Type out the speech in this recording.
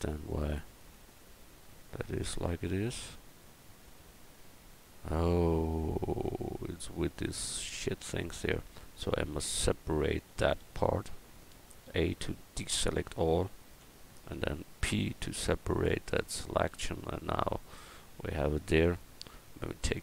understand why that is like it is. Oh, it's with these shit things there. So I must separate that part. A to deselect all, and then P to separate that selection, and now we have it there. Let me take